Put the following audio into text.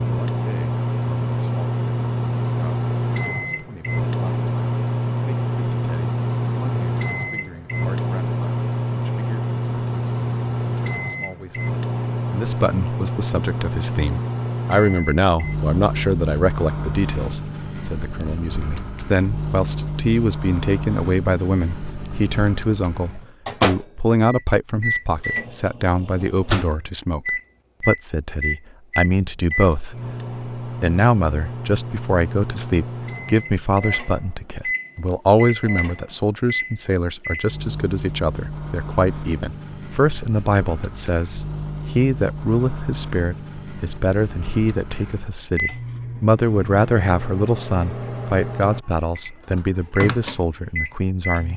I want to say small scale. It was 20 bucks last time. Making 50 Teddy. One hand he was fingering a large brass button, which figured conspicuously in the center of a small waistcoat. And this button was the subject of his theme. I remember now, though I'm not sure that I recollect the details, said the Colonel musingly. Then, whilst tea was being taken away by the women, he turned to his uncle, who, pulling out a pipe from his pocket, sat down by the open door to smoke. But, said Teddy, I mean to do both. And now, Mother, just before I go to sleep, give me Father's button to kiss. We'll always remember that soldiers and sailors are just as good as each other. They're quite even. Verse in the Bible that says, He that ruleth his spirit is better than he that taketh a city. Mother would rather have her little son fight God's battles than be the bravest soldier in the Queen's army.